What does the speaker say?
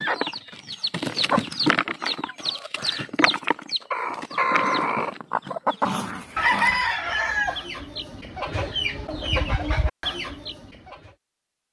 (no speech)